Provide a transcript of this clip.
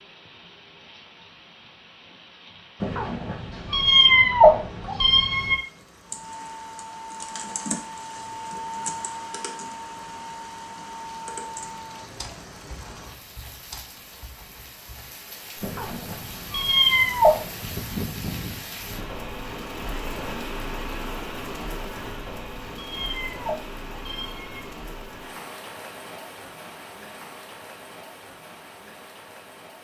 (no speech)